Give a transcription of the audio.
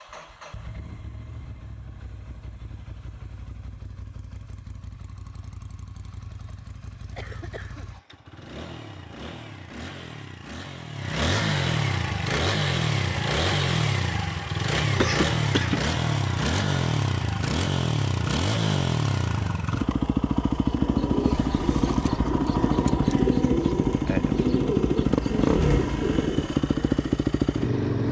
(no speech)